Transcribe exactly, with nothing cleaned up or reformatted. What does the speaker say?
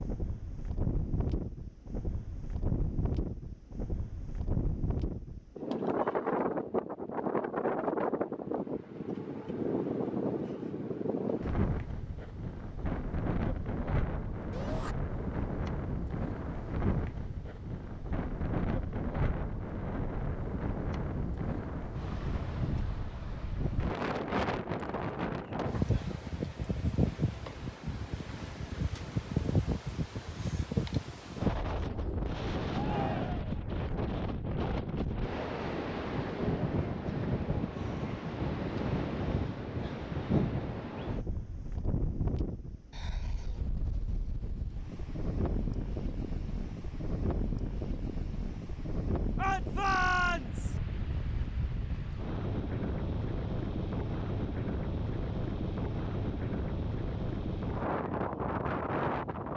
Advance!